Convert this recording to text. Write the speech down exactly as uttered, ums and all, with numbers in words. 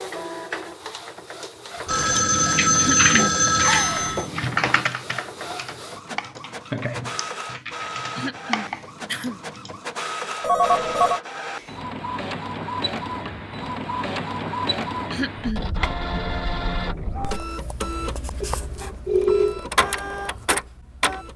Okay.